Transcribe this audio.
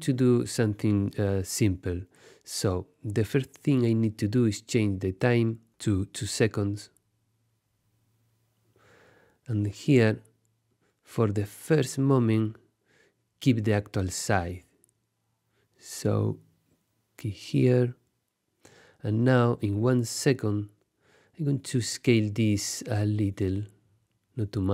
to do something simple. So the first thing I need to do is change the time to 2 seconds. And here, for the first moment, keep the actual size. So keep here. And now in 1 second, I'm going to scale this a little, not too much.